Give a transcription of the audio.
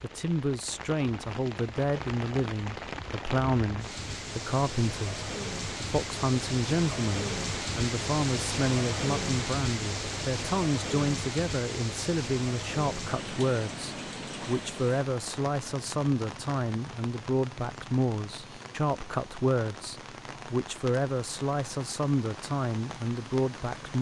The timbers strain to hold the dead and the living, the ploughmen, the carpenters, the fox-hunting gentlemen, and the farmers smelling of mutton brandy. Their tongues join together in syllabing the sharp-cut words, which forever slice asunder time and the broad-backed moors. Sharp-cut words, which forever slice asunder time and the broad-backed moors.